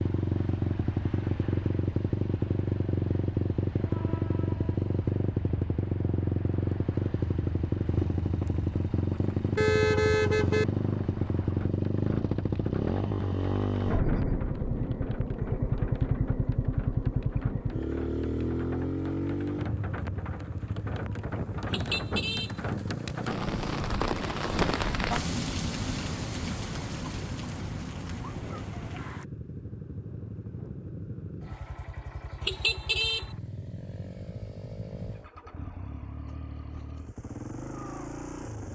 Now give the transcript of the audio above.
(no speech)